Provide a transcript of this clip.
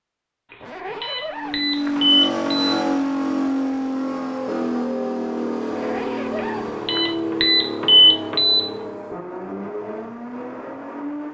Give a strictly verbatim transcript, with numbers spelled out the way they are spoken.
(no speech)